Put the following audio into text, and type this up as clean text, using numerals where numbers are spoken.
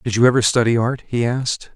Did you ever study art? He asked.